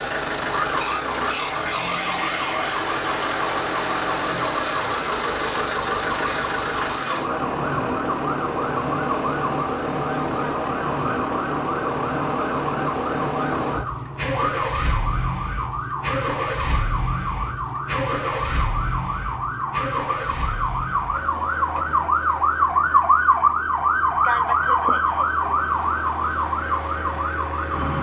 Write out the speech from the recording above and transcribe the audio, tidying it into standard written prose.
(no speech)